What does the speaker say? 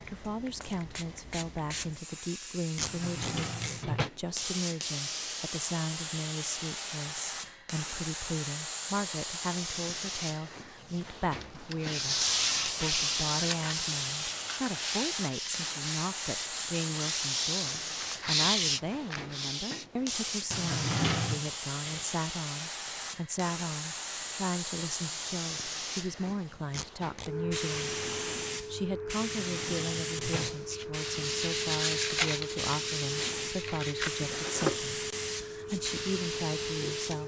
Her father's countenance fell back into the deep gloom from which he was but just emerging at the sound of Mary's sweet voice and pretty pleading. Margaret, having told her tale, leant back with weariness, both of body and mind. Not a fortnight since you knocked at Jane Wilson's door, and I was there, you remember? Mary took her sewing as we had gone and sat on, trying to listen to Joe, who was more inclined to talk than usual. She had conquered her feeling of impatience towards him so far as to be able to offer him her father's rejected supper, and she even tried to herself